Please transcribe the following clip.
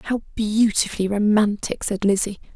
"How beautifully romantic," said Lizzie.